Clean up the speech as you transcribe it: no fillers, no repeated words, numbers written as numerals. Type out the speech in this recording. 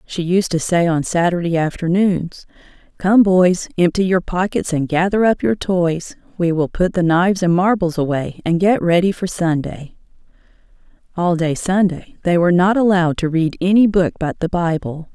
She used to say on Saturday afternoons, "Come, boys, empty your pockets and gather up your toys. We will put the knives and marbles away and get ready for Sunday." All day Sunday, they were not allowed to read any book but the Bible.